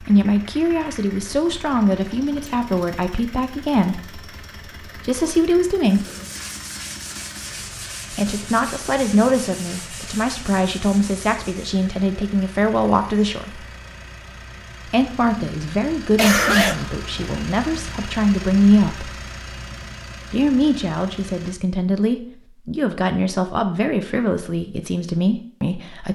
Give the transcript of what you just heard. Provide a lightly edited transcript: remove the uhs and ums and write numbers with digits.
and yet my curiosity was so strong that a few minutes afterward I peeped back again, just to see what he was doing. And took not the slightest notice of me, but to my surprise she told Mrs. Saxby that she intended taking a farewell walk to the shore. Aunt Martha is very good and kind, but she will never stop trying to bring me up. Dear me, child, she said discontentedly, you have gotten yourself up very frivolously, it seems to me.